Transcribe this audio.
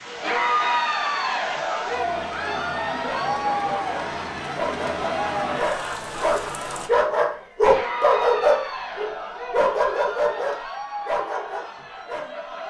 (no speech)